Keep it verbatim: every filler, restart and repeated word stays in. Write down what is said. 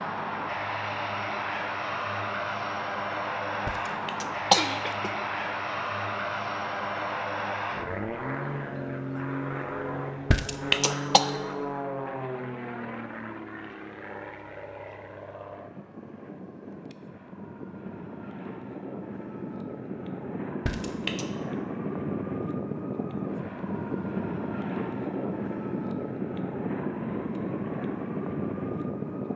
(no speech)